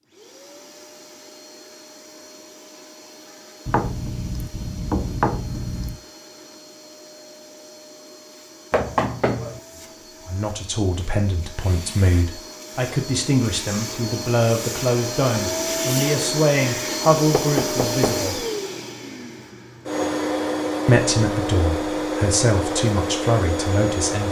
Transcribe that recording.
I'm not at all dependent upon its mood. I could distinguish them through the blur of the closed dome. Only a swaying, huddled group was visible. Met him at the door, herself too much flurried to notice anything.